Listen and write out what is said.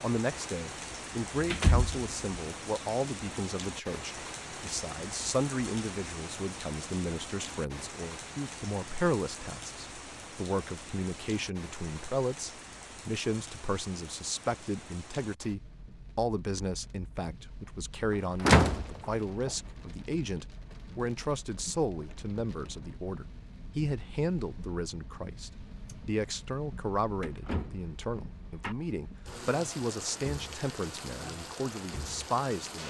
On the next day, engraved council assembled were all the deacons of the church, besides sundry individuals who had come as the minister's friends or accused the more perilous tasks, the work of communication between prelates, missions to persons of suspected integrity, all the business, in fact, which was carried on at the vital risk of the agent, were entrusted solely to members of the order. He had handled the risen Christ. The external corroborated the internal of the meeting, but as he was a stanch temperance man and cordially despised the